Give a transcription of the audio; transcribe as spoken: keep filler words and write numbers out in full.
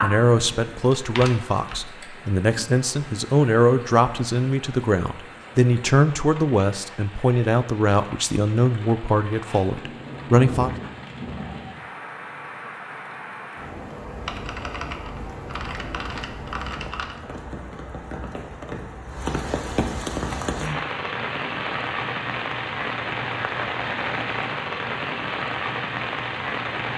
An arrow sped close to Running Fox. In the next instant, his own arrow dropped his enemy to the ground. Then he turned toward the west and pointed out the route which the unknown war party had followed. Running Fox...